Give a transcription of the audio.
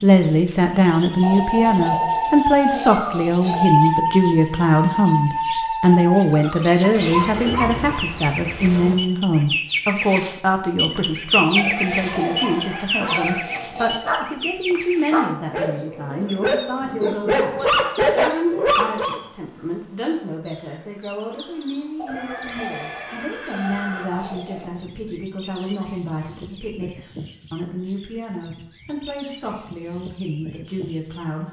Leslie sat down at the new piano and played softly old hymns that Julia Cloud hummed, and they all went to bed early, having had a happy Sabbath in their new home. Of course, after you're pretty strong, you can take in a few just to help them, but if you're getting too many of that early kind, your society will go back. Temperament don't know better as they grow older than nearly years and years. I don't say Nan was out just out of pity because I was not invited to the picnic on at the new piano and played softly old hymns that Julia Cloud